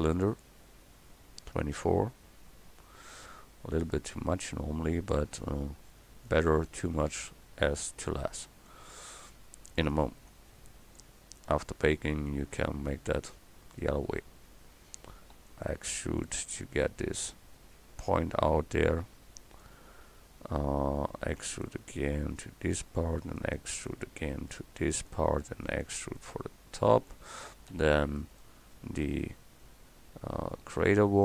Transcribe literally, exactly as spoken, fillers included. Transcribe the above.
cylinder, twenty-four. A little bit too much normally, but uh, better too much as too less. In a moment, after baking, you can make that the other way. Extrude to get this point out there. Uh, extrude again to this part, and extrude again to this part, and extrude for the top. Then the uh, crater wall.